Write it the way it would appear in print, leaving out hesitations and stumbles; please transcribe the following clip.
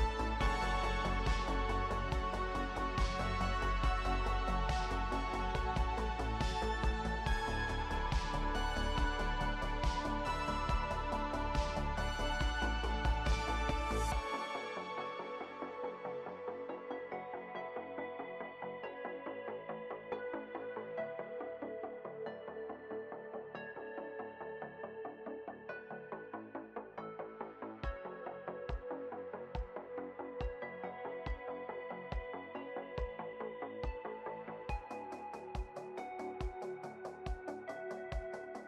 (no speech)